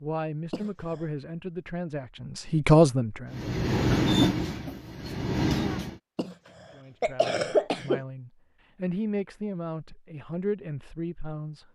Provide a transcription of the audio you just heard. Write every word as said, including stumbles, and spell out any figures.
Why, Mister Macabre has entered the transactions. He calls them transactions. Joins crowd, smiling, and he makes the amount a hundred and three pounds